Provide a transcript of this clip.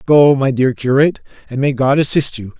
Go, my dear curate, and may God assist you